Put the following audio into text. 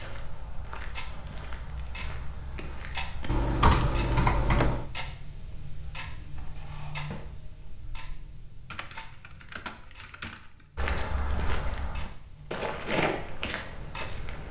(no speech)